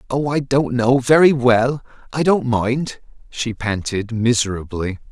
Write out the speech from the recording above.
"Oh, I don't know very well. I don't mind," she panted miserably.